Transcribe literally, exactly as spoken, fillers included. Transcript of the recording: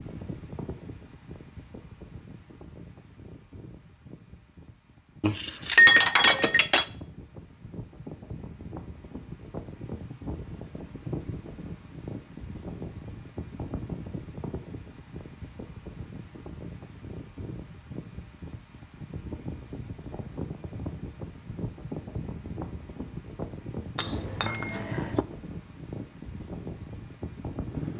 (no speech)